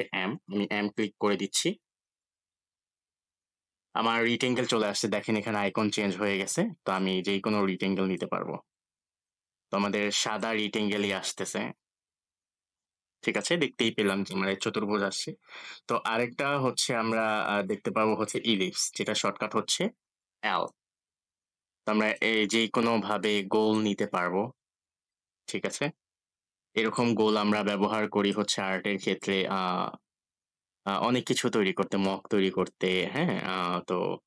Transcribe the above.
M, আমি M click করে দিচ্ছি। আমার রিক্টেঙ্গেল চলে আসছে, দেখেন এখানে আইকন চেঞ্জ হয়ে গেছে। তো আমি যে কোনো রিক্টেঙ্গেল নিতে পারবো। তো আমাদের সাদা রিক্টেঙ্গেলই আসতেছে, ঠিক আছে, দেখতেই পেলাম যে আমার চতুর্ভুজ আসছে। তো আরেকটা হচ্ছে আমরা দেখতে পাবো হচ্ছে ইলিপস, যেটা শর্টকাট হচ্ছে এল। তো আমরা যে কোনো ভাবে গোল নিতে পারবো, ঠিক আছে। এরকম গোল আমরা ব্যবহার করি হচ্ছে আর্টের ক্ষেত্রে অনেক কিছু তৈরি করতে, মক তৈরি করতে, হ্যাঁ। তো